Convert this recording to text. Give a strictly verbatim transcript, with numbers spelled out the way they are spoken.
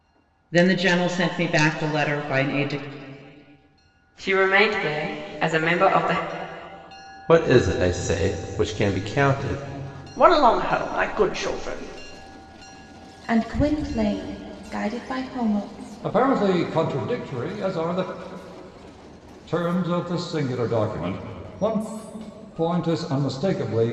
Then the general sent me back the letter by an aide-de-camp. She remained there as a member of the... What is it, I say, which can be counted? Run along home, my good children. And Gwynplaine, guided by Homo. Apparently contradictory, as are the terms of the singular document. One point is unmistakably